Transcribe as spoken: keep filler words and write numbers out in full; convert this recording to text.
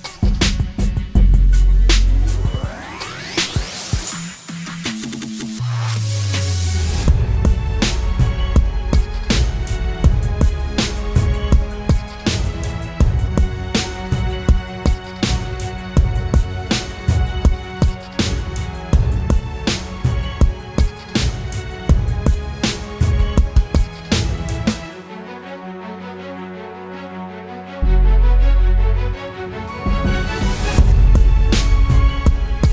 (no speech)